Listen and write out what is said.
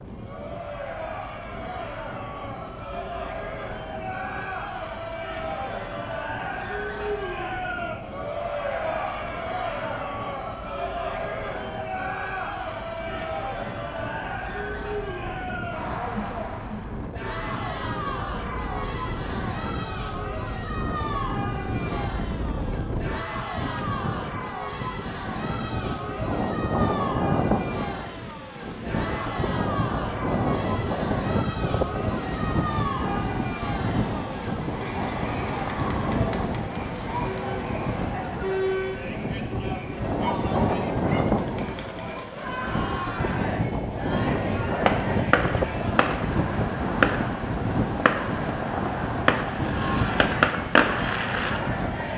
(no speech)